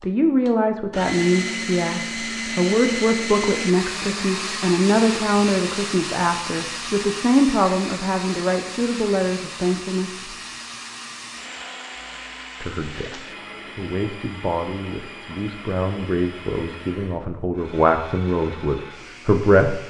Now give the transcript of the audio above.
Do you realize what that means? He asked. A Wordsworth booklet next Christmas and another calendar the Christmas after, with the same problem of having to write suitable letters of thankfulness. To her death, her wasted body with its loose brown grave clothes giving off an odor of wax and rosewood, her breath